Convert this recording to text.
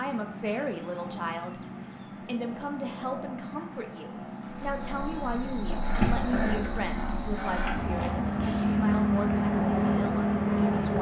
I am a fairy, little child, and am come to help and comfort you. Now tell me why you weep, and let me be your friend," replied the Spirit, as she smiled more kindly still on Anna's